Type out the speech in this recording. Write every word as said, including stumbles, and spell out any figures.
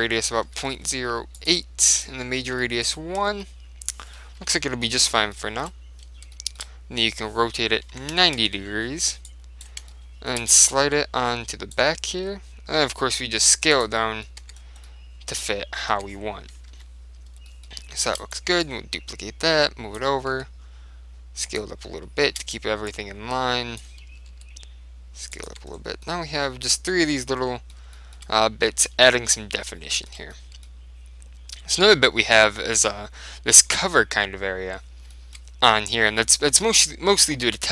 radius about zero point zero eight and the major radius one. Looks like it'll be just fine for now. And you can rotate it ninety degrees and slide it onto the back here. And of course we just scale it down to fit how we want. So that looks good. We'll duplicate that, move it over, scale it up a little bit to keep everything in line. Scale it up a little bit. Now we have just three of these little uh, bits adding some definition here. So another bit we have is uh, this cover kind of area on here, and that's that's mostly mostly due to